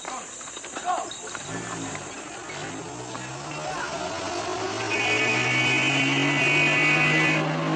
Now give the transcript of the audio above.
(no speech)